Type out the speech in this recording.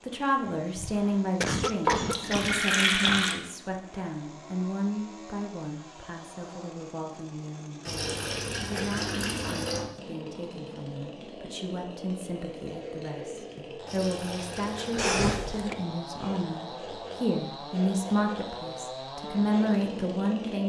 The traveler, standing by the stream, saw the 7 pansies swept down, and one by one pass over the revolving wheel. She did not understand being taken from her, but she wept in sympathy with the rest. There will be a statue erected in his honor here in this marketplace to commemorate the one thing